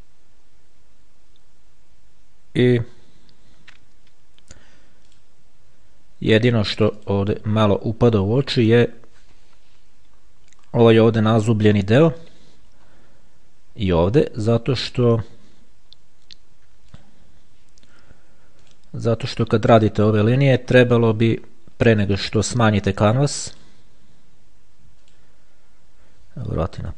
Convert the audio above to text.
I jedino što ovdje malo upada u oči je ovaj ovdje nazubljeni deo i ovdje, zato što kad radite ove linije trebalo bi, pre nego što smanjite kanvas, vrati na